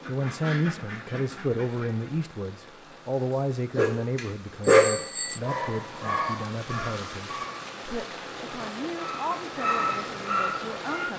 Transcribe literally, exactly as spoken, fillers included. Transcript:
For when Sam Eastman cut his foot over in the East Woods, all the wiseacres in the neighborhood declared that that foot must be done up in powder paste. But upon here, all the trouble of answering goes to your own company.